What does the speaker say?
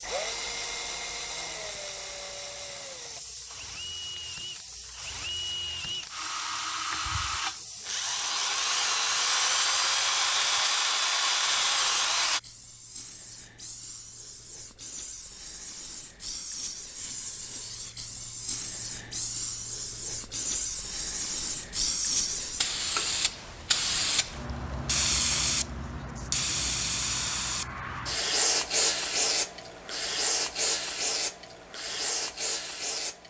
(no speech)